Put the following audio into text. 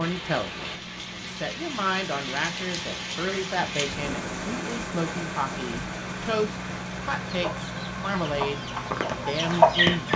Intelligent. Set your mind on rashers of curly fat bacon and sweetly smoky coffee, toast, hot cakes, marmalade, damn